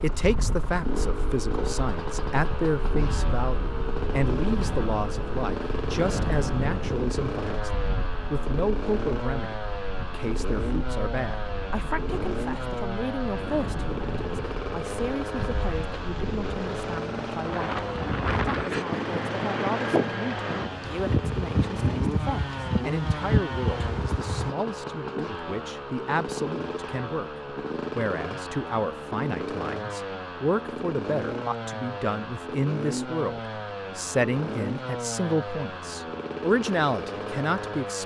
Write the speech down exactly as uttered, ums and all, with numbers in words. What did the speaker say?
It takes the facts of physical science at their face value and leaves the laws of life just as naturalism finds them, with no hope of remedy in case their fruits are bad. I frankly confess that on reading your first two letters, I seriously supposed that you did not understand what I wanted. That was how it was that I rather submitted to you and explanations face to face. An entire world is the smallest unit with which the absolute can work, whereas to our finite minds, work for the better ought to be done within this world, setting in at single points. Originality cannot be explained